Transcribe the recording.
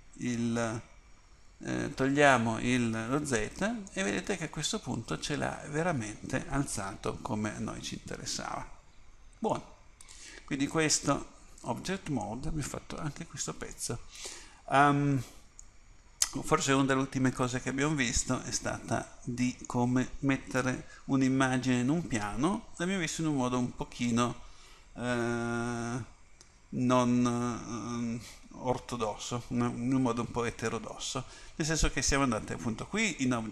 togliamo lo z e vedete che a questo punto ce l'ha veramente alzato come a noi ci interessava. Buono, quindi questo object mode mi ha fatto anche questo pezzo. Forse una delle ultime cose che abbiamo visto è stata di come mettere un'immagine in un piano. L'abbiamo visto in un modo un pochino non ortodosso, in un modo un po' eterodosso, nel senso che siamo andati appunto qui